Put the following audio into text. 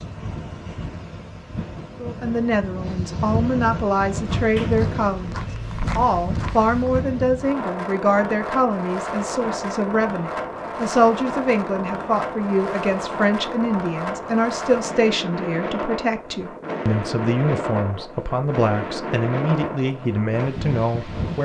And the Netherlands all monopolize the trade of their colonies. All, far more than does England, regard their colonies as sources of revenue. The soldiers of England have fought for you against French and Indians, and are still stationed here to protect you. Of the uniforms upon the blacks, and immediately he demanded to know where